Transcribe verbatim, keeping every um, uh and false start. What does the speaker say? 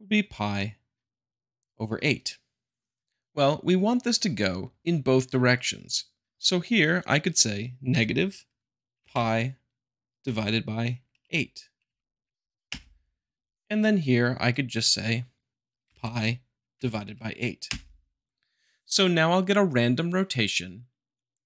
would be pi over eight. Well, we want this to go in both directions. So here I could say negative pi divided by eight. And then here I could just say pi divided by eight. So now I'll get a random rotation